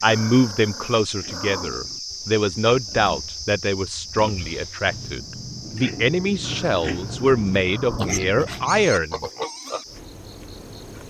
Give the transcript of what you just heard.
I moved them closer together. There was no doubt that they were strongly attracted. The enemy's shells were made of mere iron.